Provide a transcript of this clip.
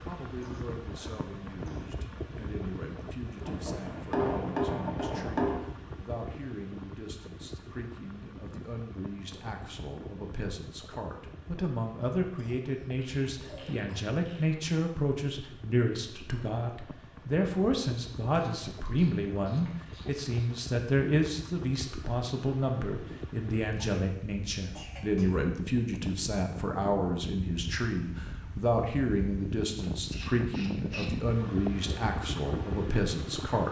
Probably the drug was seldom used. At any rate, the fugitive sat for hours in his tree, without hearing in the distance the creaking of the ungreased axle of a peasant's cart. But among other created natures, the angelic nature approaches nearest to God. Therefore, since God is supremely one, it seems that there is the least possible number in the angelic nature. At any rate, the fugitive sat for hours in his tree, without hearing in the distance the creaking of the ungreased axle of a peasant's cart.